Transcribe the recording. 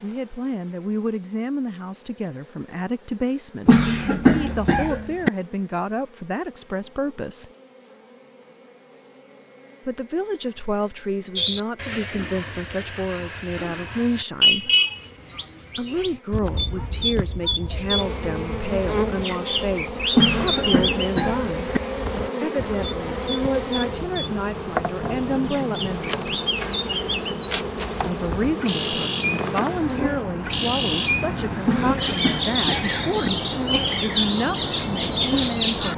We had planned that we would examine the house together from attic to basement. Indeed, the whole affair had been got up for that express purpose. But the village of 12 Trees was not to be convinced by such words made out of moonshine. A little girl, with tears making channels down her pale, unwashed face, caught the old man's eye. Evidently, he was an itinerant knife finder and umbrella mender. Of a reasonable person voluntarily swallowing such a concoction as that before his time is enough to make any man